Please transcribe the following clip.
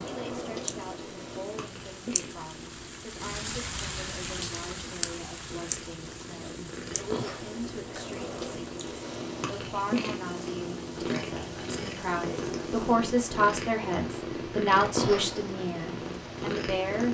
Eli stretched out in a full length of sleep-bound, his arms extended over a large area of blood-stained snow. It was akin to extreme sleepiness, though far more nauseating and nerve-wrecking. The crowd. The horses tossed their heads, the knouts swished in the air, and the bear,